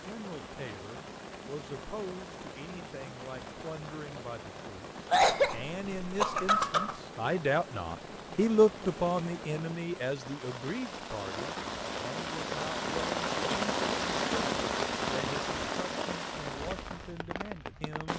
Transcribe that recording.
General Taylor was opposed to anything like plundering by the troops, and in this instance, I doubt not, he looked upon the enemy as the aggrieved party, and was not willing to do anything that his instructions from Washington demanded him